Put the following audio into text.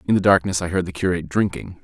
In the darkness, I heard the curate drinking.